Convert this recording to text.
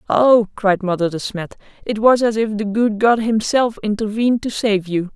"Oh," cried Mother De Smet, "it was as if the good God himself intervened to save you."